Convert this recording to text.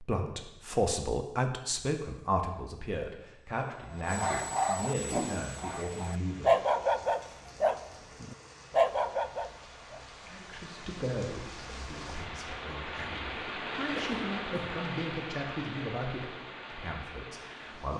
Blunt, forcible, outspoken articles appeared, couched in language that nearly turned the autumn movement. Anxious to go. I should not have come here to chat with you about it. Pamphlets, while